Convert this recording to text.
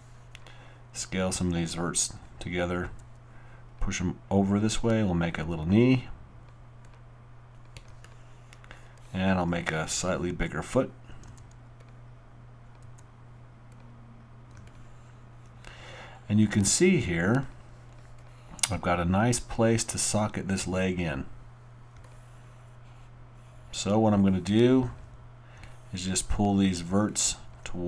Scale some of these verts together, push them over this way. We'll make a little knee, and I'll make a slightly bigger foot. And you can see here I've got a nice place to socket this leg in. So what I'm going to do is just pull these verts